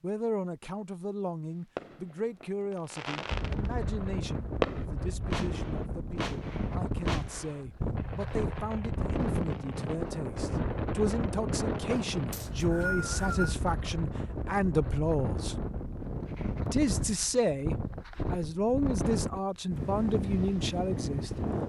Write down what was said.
whether on account of the longing, the great curiosity, imagination of the disposition of the people, I cannot say, but they found it infinitely to their taste. It was intoxication, joy, satisfaction, and applause. 'Tis to say, as long as this arch and bond of union shall exist,